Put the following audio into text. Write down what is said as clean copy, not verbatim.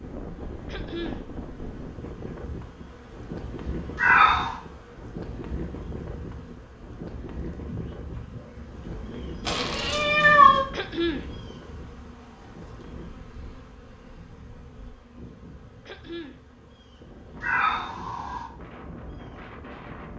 (no speech)